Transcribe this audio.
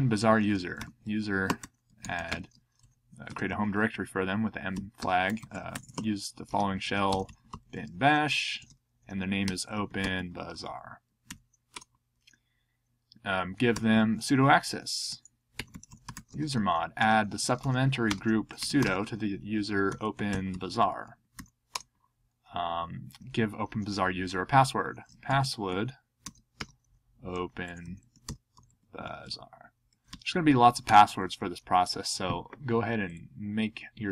Bazaar user add, create a home directory for them with the M flag, use the following shell bin bash, and their name is open bazaar. Give them sudo access. Usermod, add the supplementary group sudo to the user open bazaar. Give open bazaar user a password. Password open bazaar. There's going to be lots of passwords for this process, so go ahead and make your